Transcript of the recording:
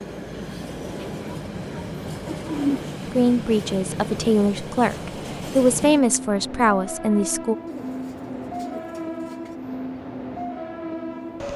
green breeches of a tailor's clerk, who was famous for his prowess in the school.